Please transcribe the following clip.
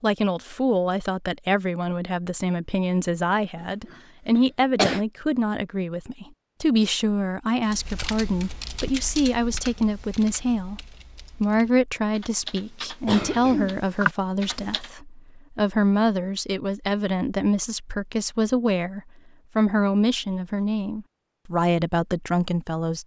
Like an old fool, I thought that everyone would have the same opinions as I had, and he evidently could not agree with me. To be sure, I ask your pardon, but you see I was taken up with Miss Hale. Margaret tried to speak and tell her of her father's death. Of her mother's, it was evident that Mrs. Purkis was aware, from her omission of her name. Riot about the drunken fellow's